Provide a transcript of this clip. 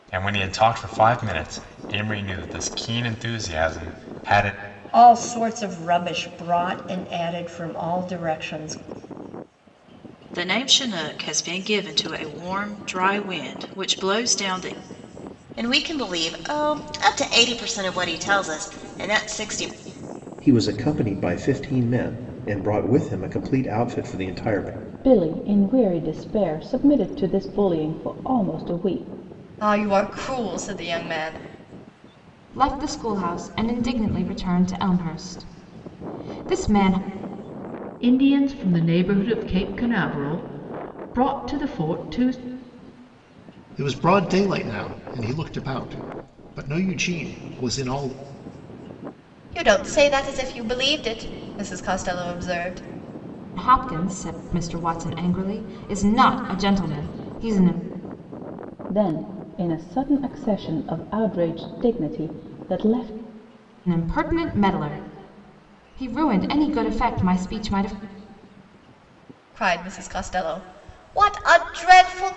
And when he had talked for 5 minutes, Amory knew that this keen enthusiasm had it all sorts of rubbish brought and added from all directions. The name Chinook has been given to a warm, dry wind which blows down the... And we can believe, up to 80% of what he tells us, and that's 60. He was accompanied by 15 men, and brought with him a complete outfit for the entire band. Billy, in weary despair, submitted to this bullying for almost a week. "Ah, you are cruel," said the young man. Left the schoolhouse and indignantly returned to Elmhurst. This man... Indians from the neighborhood of Cape Canaveral brought to the fort Tuesday. It was broad daylight now, and he looked about, but no Eugene was in all... "You don't say that as if you believed it," Mrs. Costello observed. "Hopkins," said Mr. Watson angrily, "is not a gentleman. He's an..." Then, in a sudden accession of outraged dignity that left... "An impertinent meddler. He ruined any good effect my speech might have..." cried Mrs. Costello. "What a dreadful